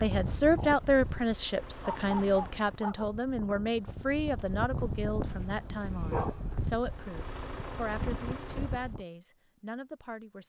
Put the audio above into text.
They had served out their apprenticeships, the kindly old captain told them, and were made free of the nautical guild from that time on. So it proved, for after these 2 bad days, none of the party were